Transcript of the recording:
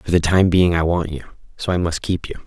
For the time being, I want you, so I must keep you.